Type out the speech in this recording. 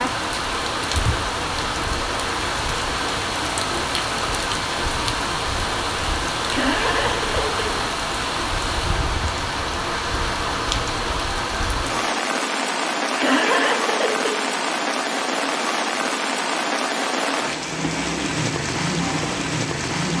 (no speech)